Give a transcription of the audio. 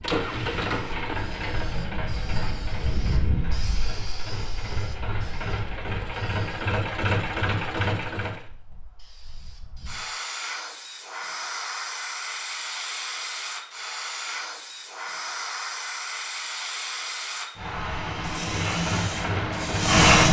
(no speech)